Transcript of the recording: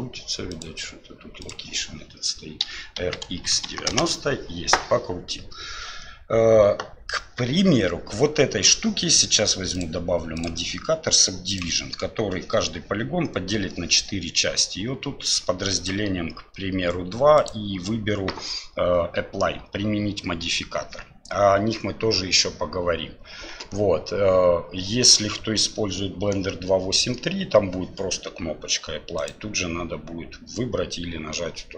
Крутится, видать, что-то тут локейшн этот стоит. RX90 есть, покрутил. К примеру, к вот этой штуке сейчас возьму, добавлю модификатор Subdivision, который каждый полигон поделит на 4 части. И вот тут с подразделением, к примеру, 2 и выберу Apply, применить модификатор. О них мы тоже еще поговорим. Вот. Если кто использует Blender 2.8.3, там будет просто кнопочка Apply. Тут же надо будет выбрать или нажать